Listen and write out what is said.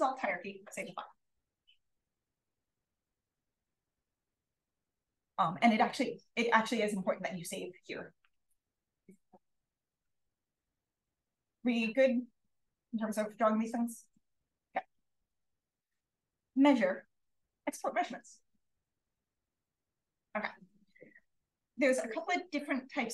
soft hierarchy of say 5. And it actually is important that you save here. We good in terms of drawing these things? Okay. Measure, export measurements. Okay. There's a couple of different types